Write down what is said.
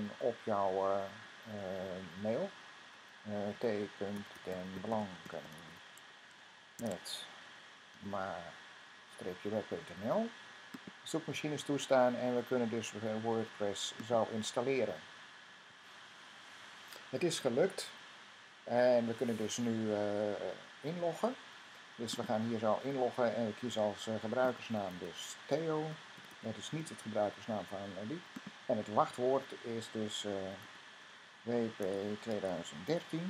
op jouw mail. t.denblanken@web.nl. Zoekmachines toestaan en we kunnen dus WordPress zo installeren. Het is gelukt en we kunnen dus nu inloggen. Dus we gaan hier zo inloggen en we kiezen als gebruikersnaam dus Theo. Dat is niet het gebruikersnaam van die. En het wachtwoord is dus WP 2013.